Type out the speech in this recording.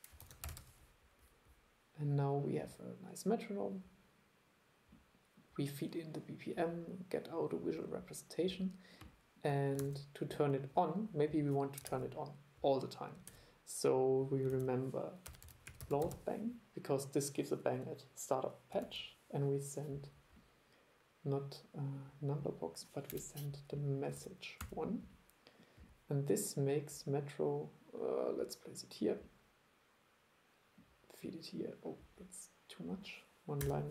And now we have a nice metronome. We feed in the BPM, get out a visual representation, and to turn it on, maybe we want to turn it on all the time. So we remember load bang, because this gives a bang at startup patch, and we send not number box, but we send the message 1. And this makes Metro, let's place it here, feed it here. Oh, it's too much. One line